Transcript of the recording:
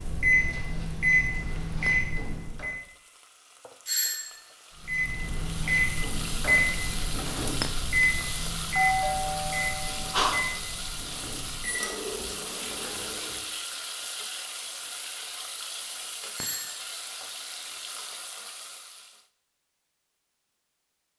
(no speech)